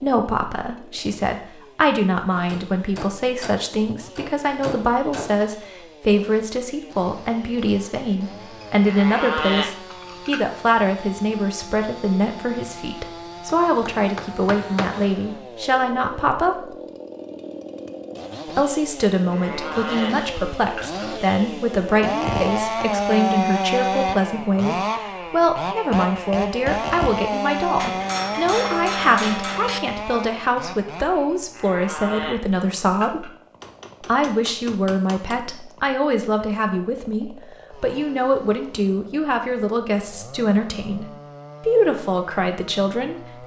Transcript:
"No, papa," she said, "I do not mind when people say such things, because I know the Bible says, 'Favor is deceitful, and beauty is vain,' and in another place, 'He that flattereth his neighbor spreadeth a net for his feet.' So I will try to keep away from that lady. Shall I not, papa?" Elsie stood a moment, looking much perplexed, then, with a brightening face, exclaimed in her cheerful, pleasant way, "Well, never mind, Flora dear, I will get you my doll." "No, I haven't. I can't build a house with those," Flora said, with another sob. "I wish you were, my pet. I always love to have you with me. But you know it wouldn't do. You have your little guests to entertain." "Beautiful!" cried the children.